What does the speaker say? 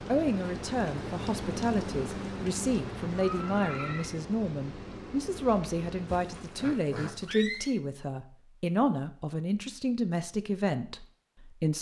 Owing a return for hospitalities received from Lady Myrie and Mrs. Norman, Mrs. Romsey had invited the two ladies to drink tea with her, in honour of an interesting domestic event.